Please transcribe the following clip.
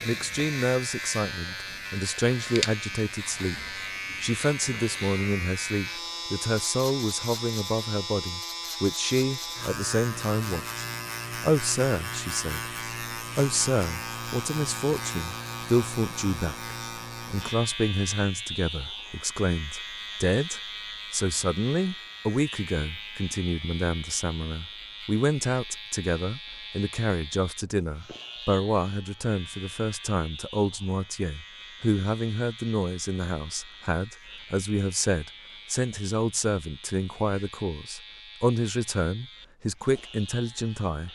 In extreme nervous excitement and a strangely agitated sleep, she fancied this morning in her sleep that her soul was hovering above her body, which she, at the same time, watched. "Oh, sir," she said, "oh, sir, what a misfortune! Villefort drew back, and clasping his hands together, exclaimed, "Dead? So suddenly?" "A week ago," continued Madame de Saint-Méran, "we went out together in the carriage after dinner. Barrois had returned for the first time to old Noirtier, who, having heard the noise in the house, had, as we have said, sent his old servant to inquire the cause. On his return, his quick, intelligent eye